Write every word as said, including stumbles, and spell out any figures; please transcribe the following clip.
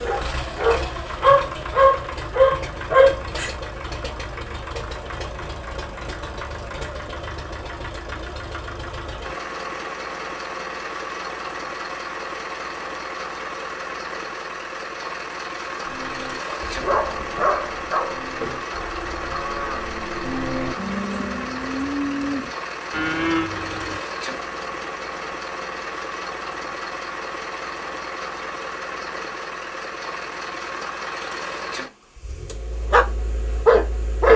(no speech)